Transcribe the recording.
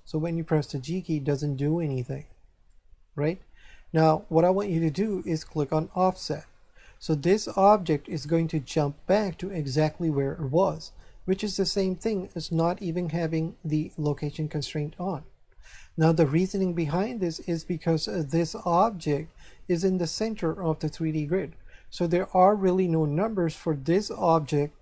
So when you press the G key, it doesn't do anything, right? Now, what I want you to do is click on offset. So this object is going to jump back to exactly where it was, which is the same thing as not even having the location constraint on. Now, the reasoning behind this is because this object is in the center of the 3D grid. So there are really no numbers for this object